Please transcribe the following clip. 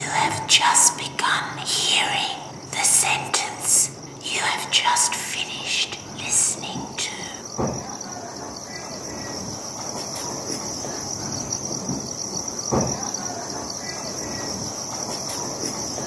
You have just begun hearing the sentence you have just finished listening to.